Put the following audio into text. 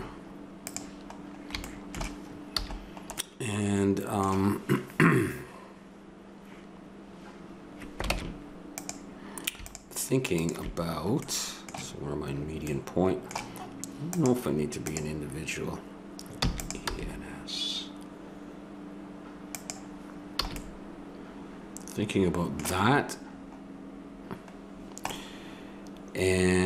And thinking about, so where my median point, I don't know if I need to be an individual. ENS. Thinking about that. And